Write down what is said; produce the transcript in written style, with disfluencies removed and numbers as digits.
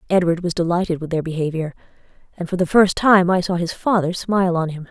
Edward was delighted with their behavior, and for the first time I saw his father smile on him.